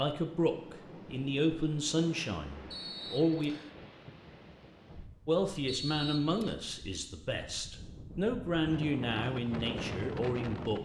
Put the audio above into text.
Like a brook in the open sunshine, wealthiest man among us is the best. No grandeur now in nature or in book.